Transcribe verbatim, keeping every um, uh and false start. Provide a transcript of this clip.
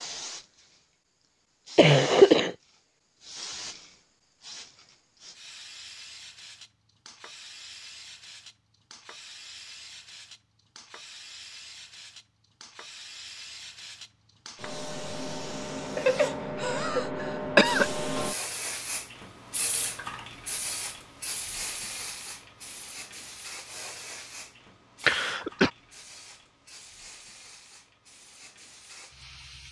(no speech)